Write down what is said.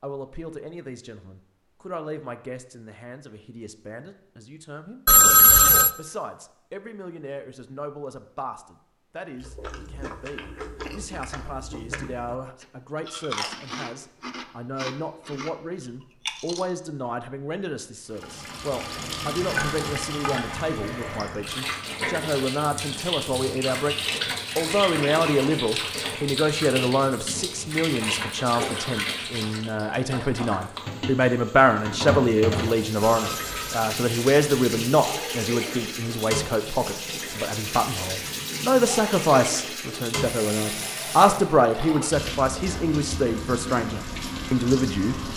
I will appeal to any of these gentlemen. Could I leave my guests in the hands of a hideous bandit, as you term him? Besides, every millionaire is as noble as a bastard. That is, can it be? This house in past years did a great service and has, I know not for what reason, always denied having rendered us this service. Well, I do not prevent your sitting around the table, replied Beecham. Chateau Renard can tell us while we eat our breakfast. Although in reality a liberal, he negotiated a loan of $6 million for Charles X in 1829, who made him a baron and chevalier of the Legion of Honor, so that he wears the ribbon not, as you would think, in his waistcoat pocket, but at his buttonhole. No, the sacrifice, returned Chateau Renard. Ask Debray if he would sacrifice his English steed for a stranger. He delivered you